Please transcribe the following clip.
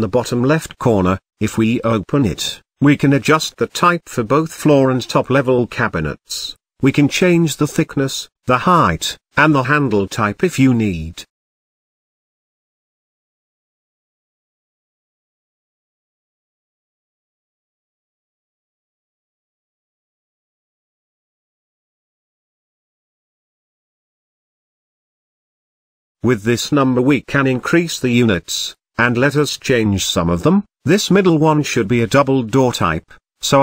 the bottom left corner. If we open it, we can adjust the type for both floor and top level cabinets. We can change the thickness, the height, and the handle type if you need. With this number we can increase the units, and let us change some of them. This middle one should be a double door type, so